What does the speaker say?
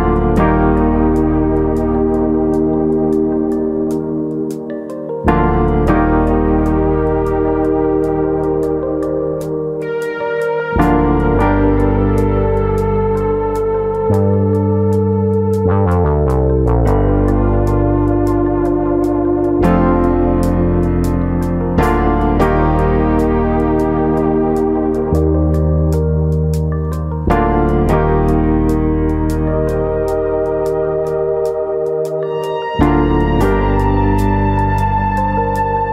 (no speech)